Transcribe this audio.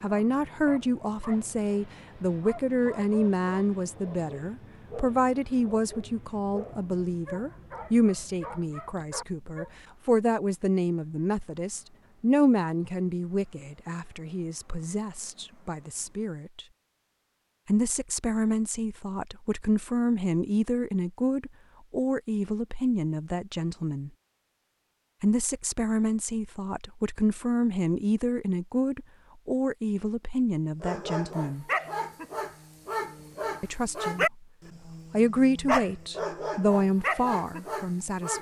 Have I not heard you often say, the wickeder any man was the better, provided he was what you call a believer? You mistake me, cries Cooper, for that was the name of the Methodist. No man can be wicked after he is possessed by the Spirit. And this experiments, he thought, would confirm him either in a good or evil opinion of that gentleman. And this experiments, he thought, would confirm him either in a good or evil opinion of that gentleman. I trust you. I agree to wait, though I am far from satisfied.